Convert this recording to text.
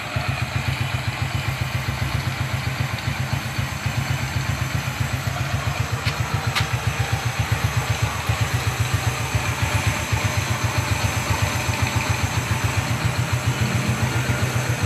(no speech)